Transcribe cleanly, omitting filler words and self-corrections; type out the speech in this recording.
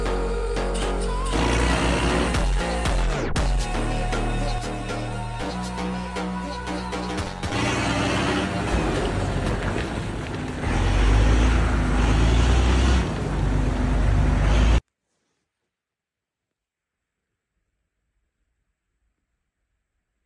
(no speech)